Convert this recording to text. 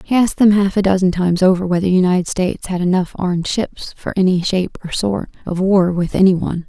He asked them 6 times over whether the United States had enough armed ships for any shape or sort of war with anyone.